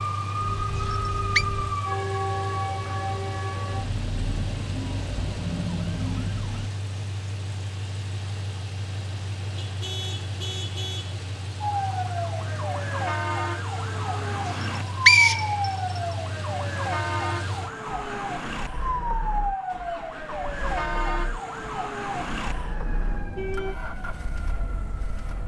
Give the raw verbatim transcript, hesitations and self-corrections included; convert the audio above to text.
(no speech)